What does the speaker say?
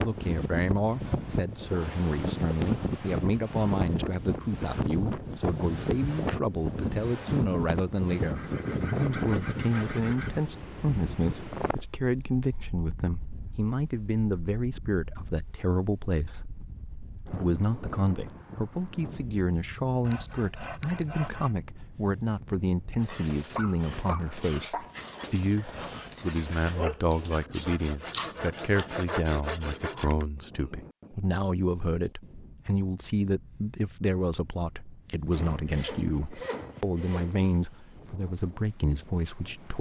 Okay, Barrymore, said Sir Henry sternly, we have made up our minds to have the truth out of you, so it will save you trouble to tell it sooner rather than later. The man's words came with an intense earnestness which carried conviction with them. He might have been the very spirit of that terrible place. It was not the convict. Her bulky figure in a shawl and skirt might have been comic were it not for the intensity of feeling upon her face. The youth, with his manner of dog-like obedience, got carefully down like the crone stooping. Now you have heard it, and you will see that if there was a plot, it was not against you. Cold in my veins, for there was a break in his voice which